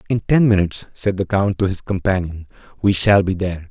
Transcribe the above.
"In 10 minutes," said the Count to his companion, "we shall be there."